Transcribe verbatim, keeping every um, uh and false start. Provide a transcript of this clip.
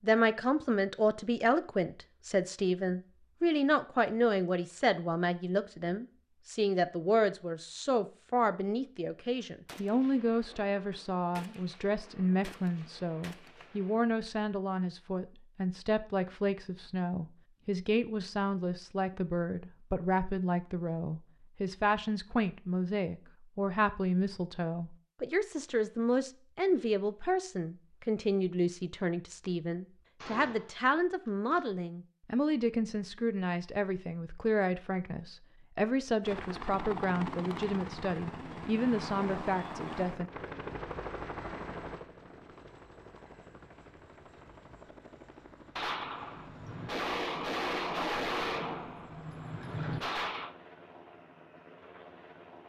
"Then my compliment ought to be eloquent," said Stephen, really not quite knowing what he said while Maggie looked at him, seeing that the words were so far beneath the occasion. "The only ghost I ever saw was dressed in Mechlin so. He wore no sandal on his foot, and stepped like flakes of snow. His gait was soundless like the bird, but rapid like the roe. His fashions quaint, mosaic, or haply mistletoe." "But your sister is the most enviable person," continued Lucy, turning to Stephen, "to have the talent of modelling." Emily Dickinson scrutinized everything with clear-eyed frankness. Every subject was proper ground for legitimate study, even the somber facts of death and...